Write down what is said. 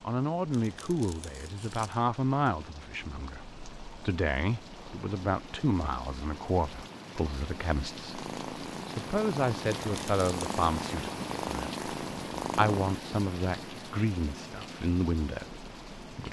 On an ordinary cool day, it is about half a mile to the fishmonger. Today, it was about 2 miles and a quarter, both to the chemist's. Suppose I said to a fellow of the pharmaceutical business, I want some of that green stuff in the window. Would